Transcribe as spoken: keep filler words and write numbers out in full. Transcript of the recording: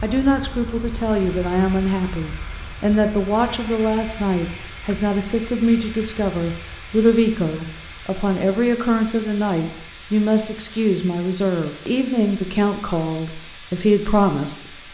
I do not scruple to tell you that I am unhappy, and that the watch of the last night has not assisted me to discover Ludovico. Upon every occurrence of the night, you must excuse my reserve. The evening the Count called, as he had promised,